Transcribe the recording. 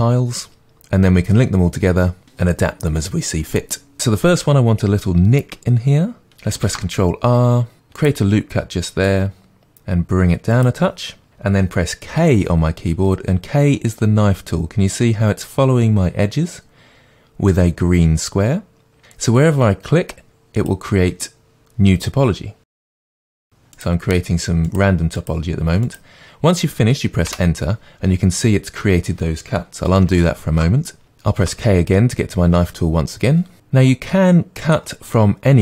tiles, and then we can link them all together and adapt them as we see fit. So the first one, I want a little nick in here. Let's press Ctrl R, create a loop cut just there, and bring it down a touch. And then press K on my keyboard, and K is the knife tool. Can you see how it's following my edges with a green square? So wherever I click, it will create new topology. So I'm creating some random topology at the moment. Once you've finished, you press Enter, and you can see it's created those cuts. I'll undo that for a moment. I'll press K again to get to my knife tool once again. Now you can cut from any